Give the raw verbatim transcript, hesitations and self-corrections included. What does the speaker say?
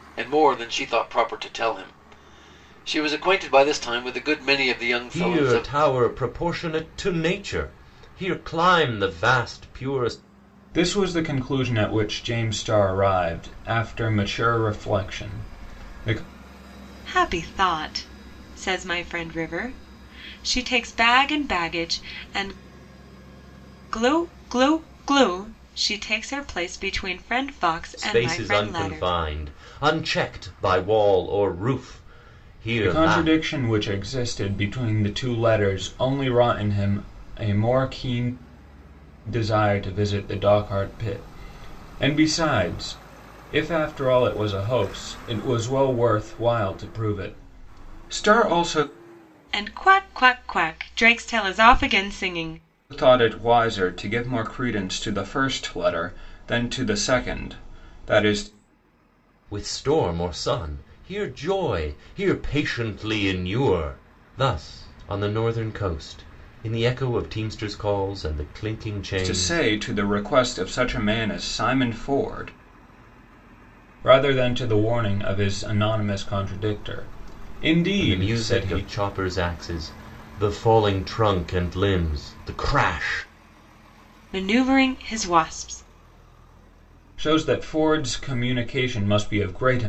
and more than she thought proper to tell him. She was acquainted by this time with a good many of the young fellows. Here a tower proportionate to nature. Here climb the vast, purest... This was the conclusion at which James Starr arrived, after mature reflection. The... Happy thought, says my friend River. She takes bag and baggage, and glue, glue, glue, she takes her place between friend Fox and Space my friend Ladder. Space is unconfined, unchecked by wall or roof. Here the contradiction which existed between the two letters only wrought in him a more keen desire to visit the Dochart pit. And besides, if after all it was a hoax, it was well worth while to prove it. Starr also... And quack, quack, quack, Drake's tail is off again singing. Thought it wiser to give more credence to the first letter than to the second, that is... With storm or sun, here joy, here patiently inure. Thus, on the northern coast, in the echo of teamsters' calls and the clinking chains... To say to the request of such a man as Simon Ford, rather than to the warning of his anonymous contradictor. Indeed, the music said he, of choppers' axes, the falling trunk and limbs, the crash... Maneuvering his wasps. Shows that Ford's communication must be of great